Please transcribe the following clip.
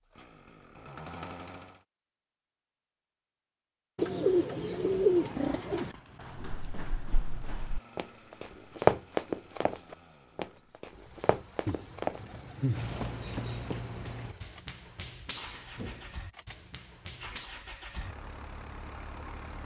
(no speech)